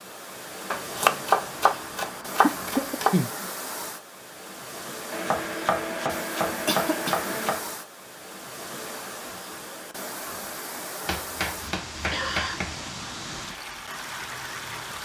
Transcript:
(no speech)